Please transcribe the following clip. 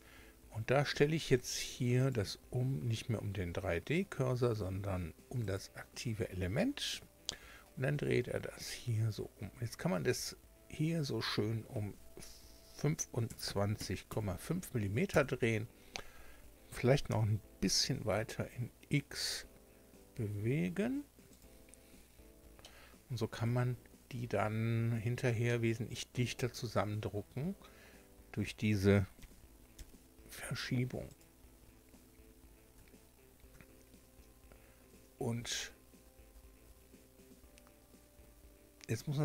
Und da stelle ich jetzt hier das nicht mehr um den 3D-Cursor, sondern um das aktive Element. Und dann dreht er das hier so um. Jetzt kann man das hier so schön um 25,5 mm drehen. Vielleicht noch ein bisschen weiter in X bewegen. Und so kann man die dann hinterher wesentlich dichter zusammendrucken durch diese Verschiebung. Und jetzt muss man